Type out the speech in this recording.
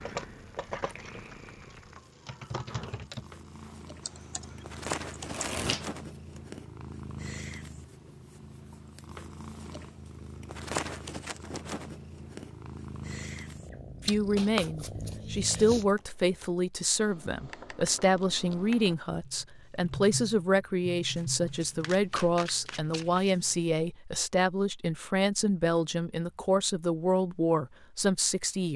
Few remained. She still worked faithfully to serve them, establishing reading huts and places of recreation such as the Red Cross and the YMCA established in France and Belgium in the course of the World War some 60 years